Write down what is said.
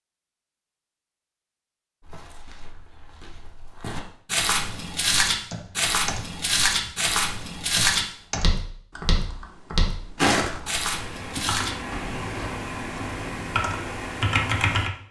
(no speech)